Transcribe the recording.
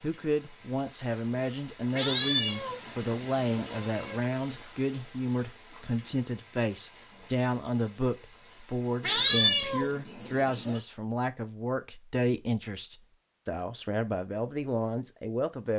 Who could once have imagined another reason for the laying of that round, good-humored, contented face down on the book board than pure drowsiness from lack of work-day interest? Style surrounded by velvety lawns, a wealth of